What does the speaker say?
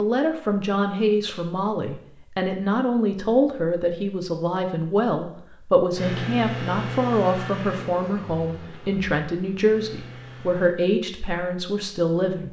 a letter from John Hays for Molly, and it not only told her that he was alive and well, but was in camp not far off from her former home in Trenton, New Jersey, where her aged parents were still living.